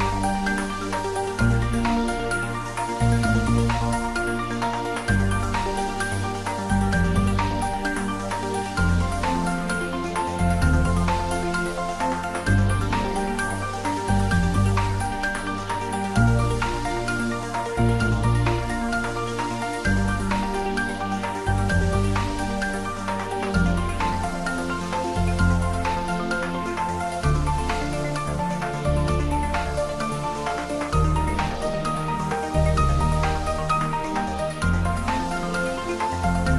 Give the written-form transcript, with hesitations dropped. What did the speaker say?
(no speech)